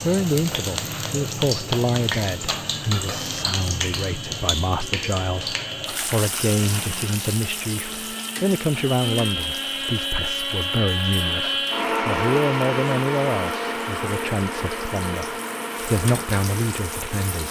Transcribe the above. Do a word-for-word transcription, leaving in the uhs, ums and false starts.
During the interval, he was forced to lie abed, and he was soundly rated by Master Giles for again getting into mischief. In the country round London, these pests were very numerous, but here more than anywhere else was there a chance of plunder. He has knocked down the leader of the defenders